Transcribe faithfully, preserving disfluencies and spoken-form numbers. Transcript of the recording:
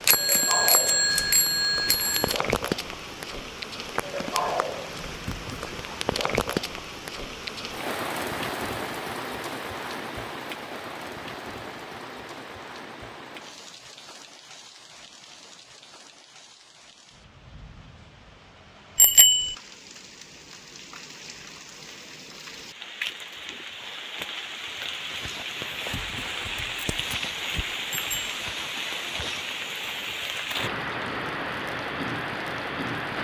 (no speech)